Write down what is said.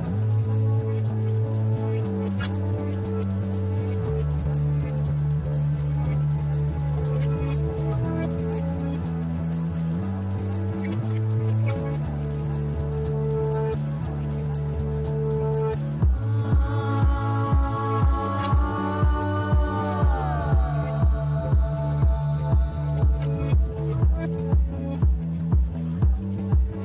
(no speech)